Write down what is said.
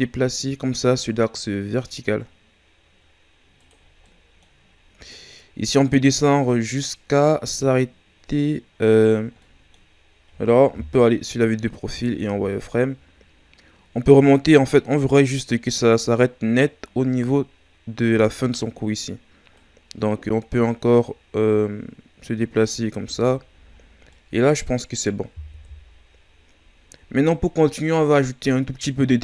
déplacer comme ça sur l'axe vertical. Ici on peut descendre jusqu'à s'arrêter. Alors on peut aller sur la vue de profil et en wireframe. On peut remonter, en fait on voudrait juste que ça s'arrête net au niveau de la fin de son coup ici. Donc on peut encore se déplacer comme ça. Et là je pense que c'est bon. Maintenant pour continuer on va ajouter un tout petit peu de